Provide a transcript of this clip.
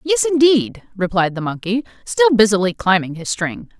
"Yes, indeed," replied the monkey, still busily climbing his string.